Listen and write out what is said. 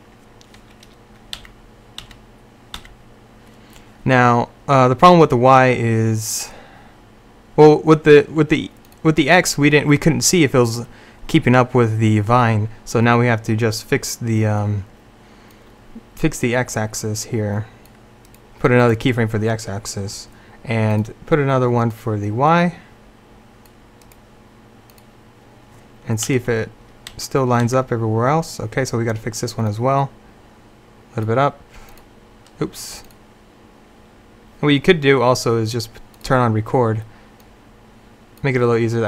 Now, the problem with the Y is, well, with the X, we couldn't see if it was keeping up with the vine. So now we have to just fix the X-axis here. Put another keyframe for the X-axis, and put another one for the Y, and see if it still lines up everywhere else. Okay, so we got to fix this one as well. A little bit up. Oops. What you could do also is just turn on record. Make it a little easier.